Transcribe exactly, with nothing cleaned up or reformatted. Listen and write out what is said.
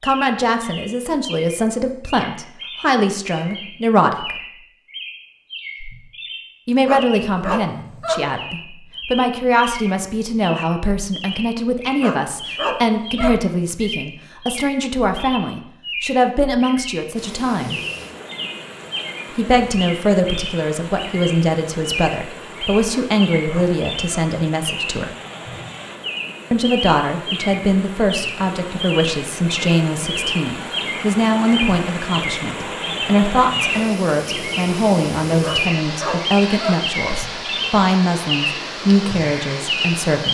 Comrade Jackson is essentially a sensitive plant, highly strung, neurotic. You may readily comprehend, she added, but my curiosity must be to know how a person unconnected with any of us, and, comparatively speaking, a stranger to our family, should have been amongst you at such a time. He begged to know further particulars of what he was indebted to his brother, but was too angry with Lydia to send any message to her. The marriage of a daughter, which had been the first object of her wishes since Jane was sixteen, was now on the point of accomplishment, and her thoughts and her words ran wholly on those attendants of elegant nuptials, fine muslins, new carriages, and servants.